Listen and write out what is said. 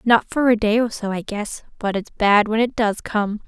Not for a day or so, I guess, but it's bad when it does come.